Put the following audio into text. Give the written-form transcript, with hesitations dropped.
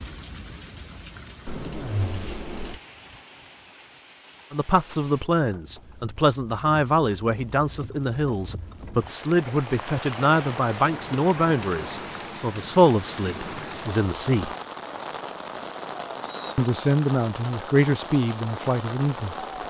And the paths of the plains, and pleasant the high valleys where he danceth in the hills, but Slid would be fettered neither by banks nor boundaries, so the soul of Slid is in the sea. And descend the mountain with greater speed than the flight of an eagle.